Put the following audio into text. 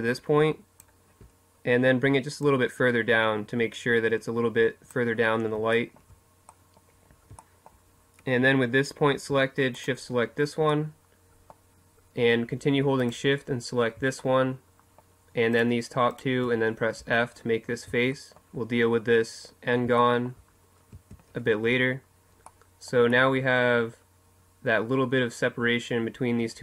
this point, and then bring it just a little bit further down to make sure that it's a little bit further down than the light. And then with this point selected, shift select this one, and continue holding shift and select this one, and then these top two, and then press F to make this face. We'll deal with this N-gon a bit later. So now we have that little bit of separation between these two